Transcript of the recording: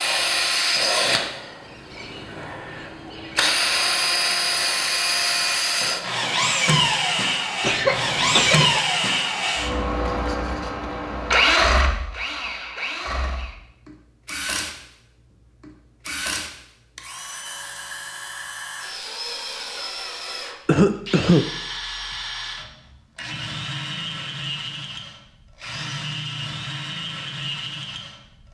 (no speech)